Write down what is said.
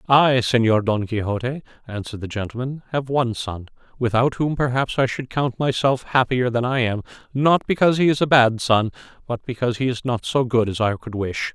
"I, Señor Don Quixote," answered the gentleman, "have one son, without whom perhaps I should count myself happier than I am, not because he is a bad son, but because he is not so good as I could wish.